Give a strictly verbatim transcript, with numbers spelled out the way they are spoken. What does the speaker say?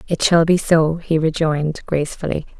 "It shall be so," he rejoined gracefully.